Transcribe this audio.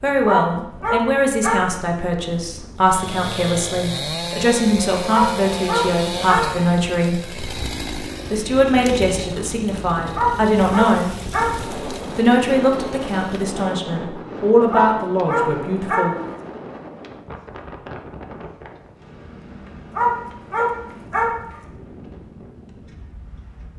Very well. And where is this house that I purchase? Asked the Count carelessly, addressing himself half to Bertuccio, half to the notary. The steward made a gesture that signified, I do not know. The notary looked at the Count with astonishment. All about the lodge were beautiful.